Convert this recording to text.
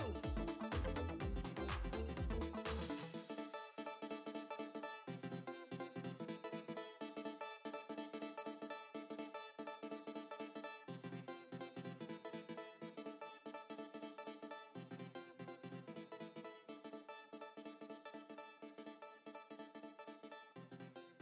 (no speech)